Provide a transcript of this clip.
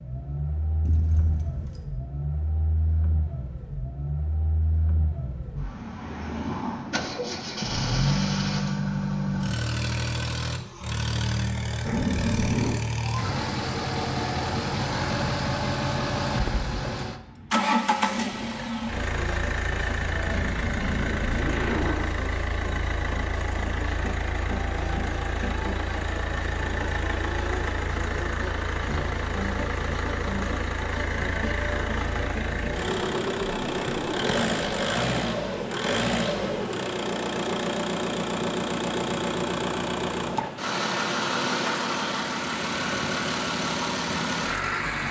(no speech)